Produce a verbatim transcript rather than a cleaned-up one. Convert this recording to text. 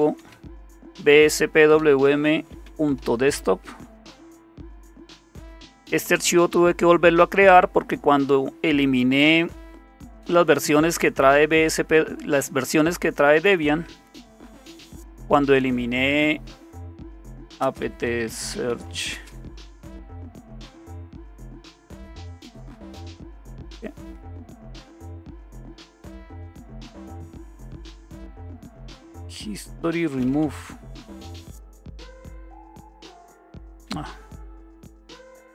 bspwm.desktop. Este archivo tuve que volverlo a crear porque cuando eliminé las versiones que trae B S P, las versiones que trae Debian, cuando eliminé apt search history remove ah.